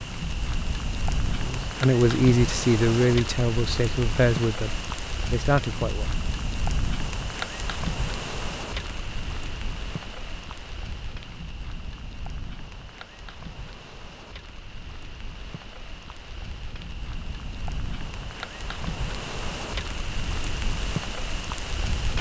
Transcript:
and it was easy to see the really terrible state of affairs with them. They started quite well.